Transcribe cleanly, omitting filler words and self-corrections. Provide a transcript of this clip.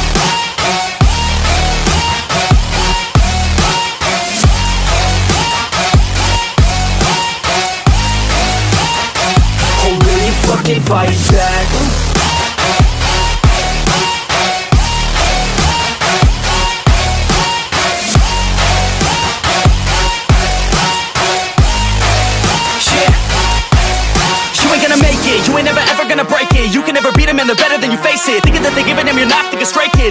Fight back. You ain't gonna make it, you ain't never ever gonna break it. You can never beat them and they're better than you face it. Thinking that they're giving them, you're not thinking straight, kid.